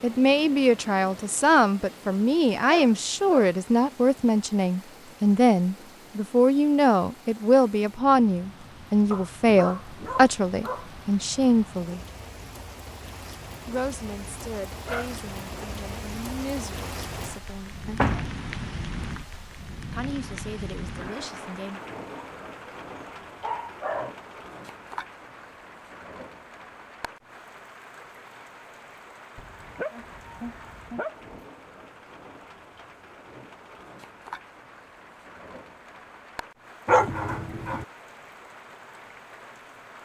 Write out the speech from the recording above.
It may be a trial to some, but for me, I am sure it is not worth mentioning. And then, before you know, it will be upon you, and you will fail, utterly and shamefully." Rosamond stood gazing at him in miserable disappointment. Connie used to say that it was delicious and gave...